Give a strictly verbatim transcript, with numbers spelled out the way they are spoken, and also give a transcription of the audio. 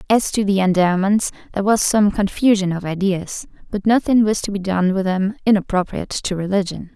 As to the endowments, there was some confusion of ideas, but nothing was to be done with them inappropriate to religion.